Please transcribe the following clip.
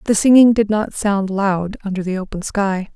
The singing did not sound loud under the open sky.